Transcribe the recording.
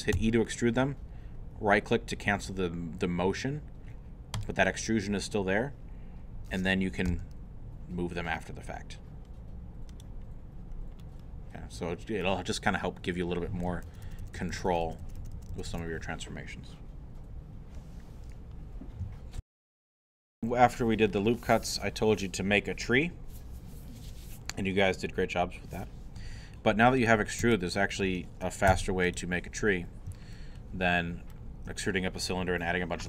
hit E to extrude them, right-click to cancel the motion, but that extrusion is still there, and then you can move them after the fact. Okay, so it'll just kind of help give you a little bit more control with some of your transformations. After we did the loop cuts, I told you to make a tree, and you guys did great jobs with that. But now that you have extrude, there's actually a faster way to make a tree than extruding up a cylinder and adding a bunch of